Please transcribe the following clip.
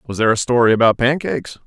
Was there a story about pancakes?